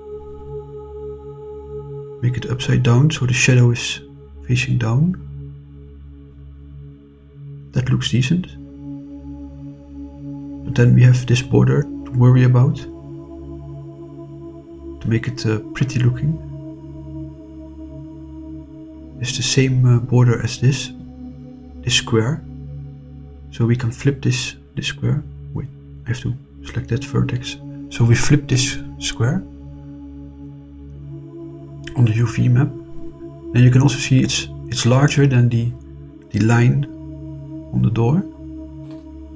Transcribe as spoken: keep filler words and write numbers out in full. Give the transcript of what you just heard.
Make it upside down so the shadow is facing down. That looks decent. But then we have this border to worry about, to make it uh, pretty looking. It's the same uh, border as this, this square. So we can flip this, this square. Wait, I have to select that vertex. So we flip this square on the U V map. And you can also see it's it's larger than the, the line on the door.